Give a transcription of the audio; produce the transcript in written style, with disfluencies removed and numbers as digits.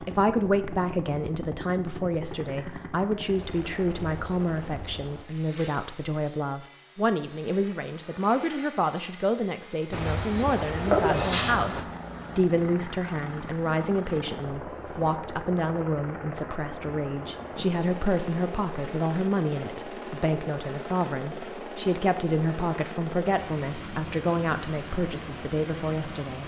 If I could wake back again into the time before yesterday, I would choose to be true to my calmer affections and live without the joy of love. One evening it was arranged that Margaret and her father should go the next day to Milton Northern and look out at their house. Stephen loosed her hand and, rising impatiently, walked up and down the room in suppressed rage. She had her purse in her pocket with all her money in it, a banknote and a sovereign. She had kept it in her pocket from forgetfulness after going out to make purchases the day before yesterday.